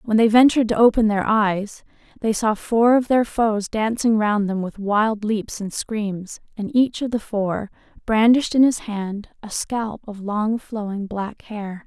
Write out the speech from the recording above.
When they ventured to open their eyes, they saw 4 of their foes dancing round them with wild leaps and screams, and each of the 4 brandished in his hand a scalp of long flowing black hair.